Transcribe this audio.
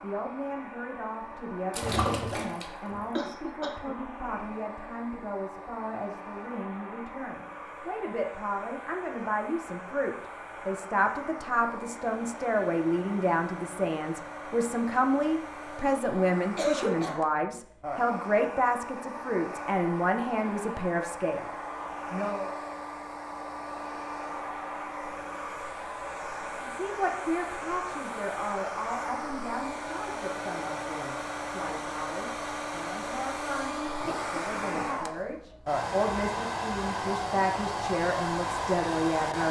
The old man hurried off to the other end of the tent, and almost before Toby thought he had time to go as far as the ring, he returned. "Wait a bit, Polly. I'm going to buy you some fruit." They stopped at the top of the stone stairway leading down to the sands, where some comely peasant women, fishermen's wives, held great baskets of fruits, and in one hand was a pair of scales. "See what queer patches there are all up and down the sides of some of them," cried Polly. "And terrifying, better than a carriage." Old Mr. Queen pushed back his chair and looked steadily at her.